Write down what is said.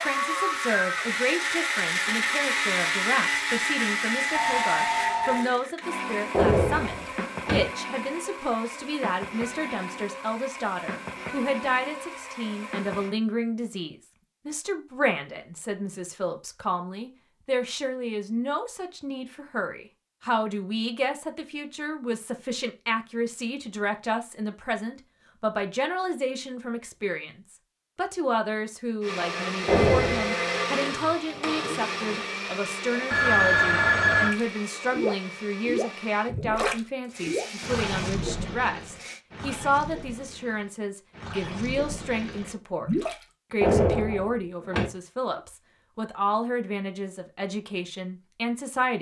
Francis observed a great difference in the character of the raps proceeding from Mr. Hogarth from those of the spirit last summoned, which had been supposed to be that of Mr. Dempster's eldest daughter, who had died at 16 and of a lingering disease. "Mr. Brandon," said Mrs. Phillips calmly, "there surely is no such need for hurry. How do we guess at the future with sufficient accuracy to direct us in the present, but by generalization from experience?" But to others who, like many before him, had intelligently accepted of a sterner theology, and who had been struggling through years of chaotic doubts and fancies for footing on which to rest, he saw that these assurances give real strength and support. Grave superiority over Mrs. Phillips, with all her advantages of education and society,